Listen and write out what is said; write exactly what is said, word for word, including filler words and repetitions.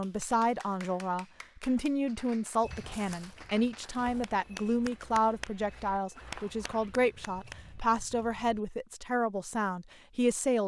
beside Enjolras continued to insult the cannon, and each time that that gloomy cloud of projectiles, which is called grape shot, passed overhead with its terrible sound, he assailed